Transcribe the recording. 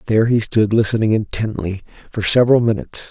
There he stood listening intently for several minutes.